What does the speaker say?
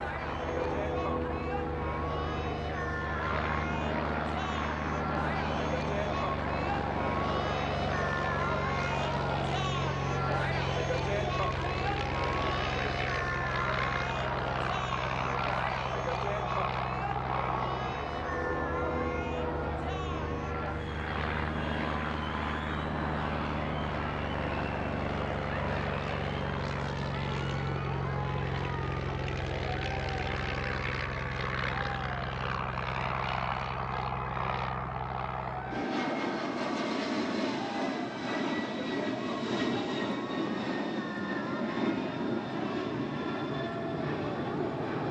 (no speech)